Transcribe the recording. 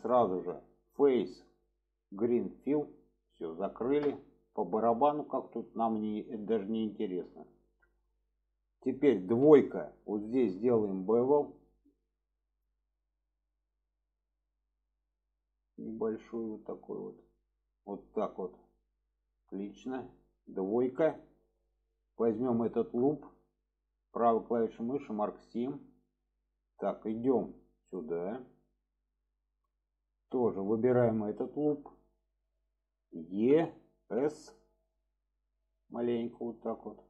Сразу же Face, Greenfield, все закрыли. По барабану, как тут нам это даже не интересно. Теперь двойка. Вот здесь сделаем bevel. Небольшой вот такой вот. Вот так вот. Отлично. Двойка. Возьмем этот луп. Правой клавишей мыши, Mark 7. Так, идем сюда. Тоже выбираем этот луп. S. Маленько вот так вот.